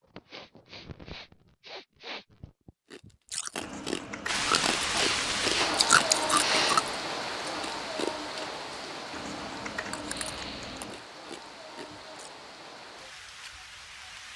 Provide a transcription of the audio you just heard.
(no speech)